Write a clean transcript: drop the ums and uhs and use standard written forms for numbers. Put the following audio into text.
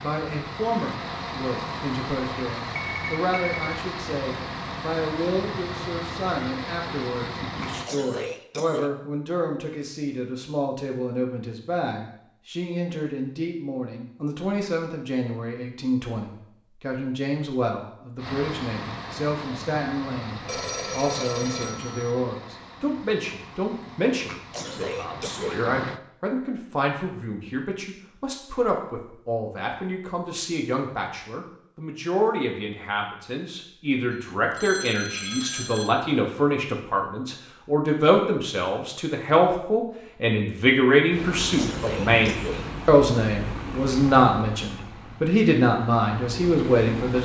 by a former will in Jacotah's hearing, or rather, I should say, by a will which Sir Simon afterwards destroyed. However, when Durham took his seat at a small table and opened his bag, she entered in deep mourning on the 27th of January, 1820. Captain James Weddell, of the British Navy, sailed from Staten Land, also in search of the Auroras. Don't mention, said Bob Sawyer. I'd rather confine for room here, but you must put up with all that when you come to see a young bachelor. The majority of the inhabitants either direct their energies to the letting of furnished apartments or devote themselves to the healthful and invigorating pursuit of manhood. Charles' name was not mentioned, but he did not mind, as he was waiting for the